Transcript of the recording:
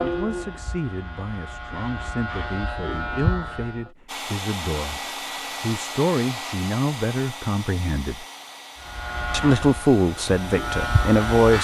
It was succeeded by a strong sympathy for the ill-fated Isidora, whose story she now better comprehended. "Little fool," said Victor, in a voice